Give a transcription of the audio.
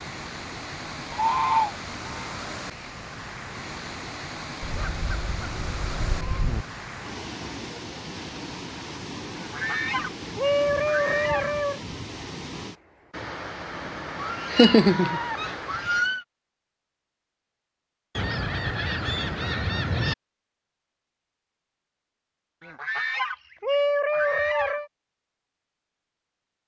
(no speech)